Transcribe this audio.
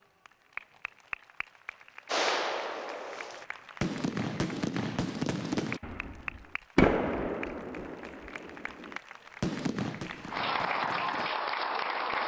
(no speech)